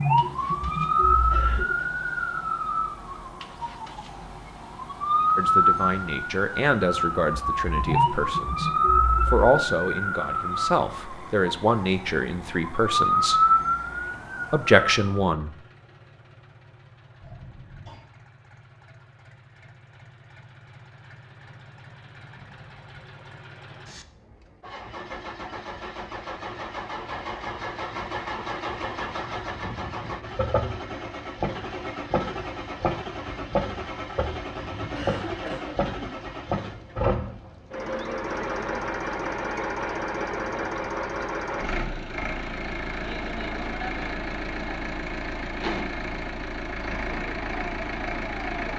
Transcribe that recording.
The divine nature and as regards the Trinity of persons. For also in God himself there is one nature in 3 persons. Objection 1.